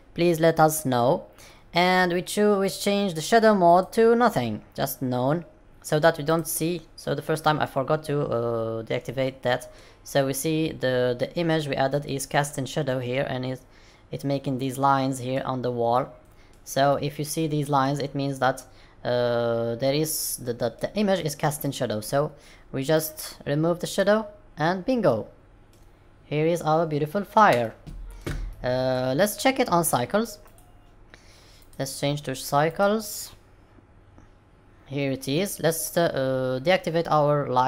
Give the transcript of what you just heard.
please let us know. And we change the shadow mode to nothing, just none, so that we don't see. So the first time I forgot to deactivate that. So we see the image we added is cast in shadow here, and it's making these lines here on the wall. So if you see these lines, it means that the image is cast in shadow. So we just remove the shadow and bingo, here is our beautiful fire. Let's check it on cycles. Let's change to cycles. Here it is. Let's deactivate our light.